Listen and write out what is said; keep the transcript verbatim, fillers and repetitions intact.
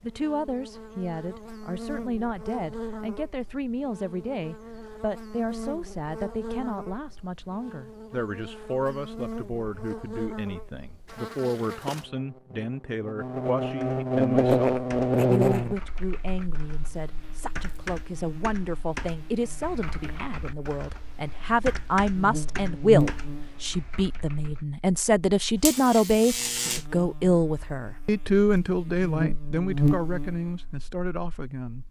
The two others, he added, are certainly not dead, and get their three meals every day, but they are so sad that they cannot last much longer. There were just four of us left aboard who could do anything. The four were Thompson, Dan Taylor, Washi, and myself. The old witch grew angry and said, "Such a cloak is a wonderful thing. It is seldom to be had in the world, and have it I must and will." She beat the maiden, and said that if she did not obey, it would go ill with her. We too until daylight, then we took our reckonings and started off again.